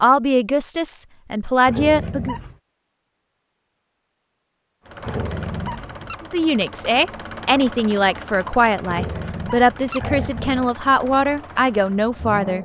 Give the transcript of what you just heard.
Albi Augustus and Pelagia the eunuchs, eh? Anything you like for a quiet life, but up this accursed kennel of hot water, I go no farther.